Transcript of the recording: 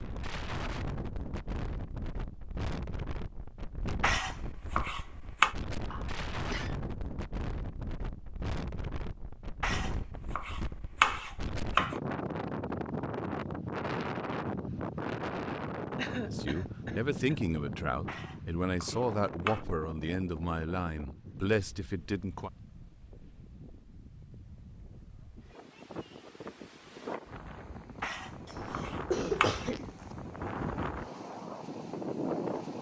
Bless you, never thinking of a trout, and when I saw that whopper on the end of my line, blessed if it didn't quite.